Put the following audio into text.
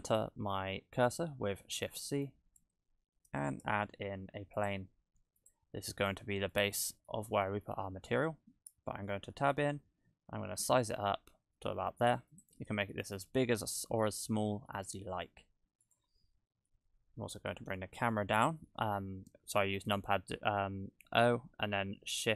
enter my cursor with Shift-C and add in a plane. This is going to be the base of where we put our material, but I'm going to tab in, I'm going to size it up to about there. You can make this as big as or as small as you like. I'm also going to bring the camera down, so I use numpad O and then Shift